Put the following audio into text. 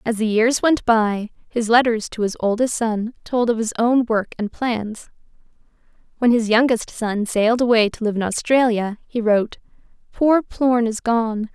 As the years went by, his letters to his oldest son told of his own work and plans. When his youngest son sailed away to live in Australia, he wrote, "Poor Plorn is gone.